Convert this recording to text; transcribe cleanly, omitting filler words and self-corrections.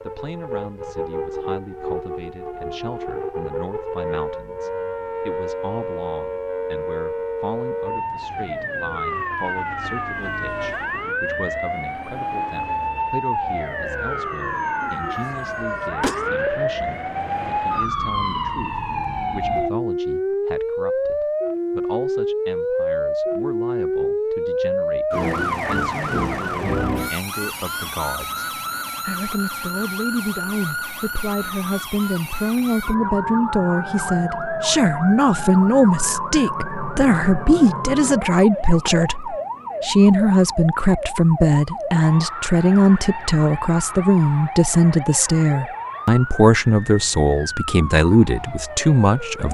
The plain around the city was highly cultivated and sheltered from the north by mountains. It was oblong, and where falling out of the straight line followed the circular ditch, which was of an incredible depth. Plato here, as elsewhere, ingeniously gives the impression that he is telling the truth, which mythology had corrupted. But all such empires were liable to degenerate, and soon the anger of the gods. "I reckon it's the old lady be down," replied her husband, and throwing open the bedroom door, he said, "Sure enough, and no mistake. There her be, dead as a dried pilchard." She and her husband crept from bed, and, treading on tiptoe across the room, descended the stair. A fine portion of their souls became diluted with too much of